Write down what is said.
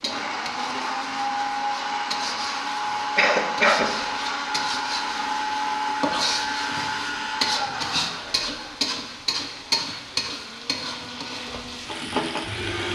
(no speech)